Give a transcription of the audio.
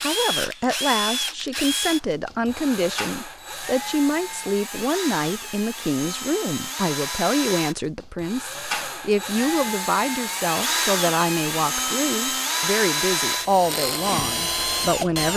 However, at last she consented on condition that she might sleep one night in the king's room. "I will tell you," answered the prince, "if you will divide yourself so that I may walk through, very busy all day long, but whenever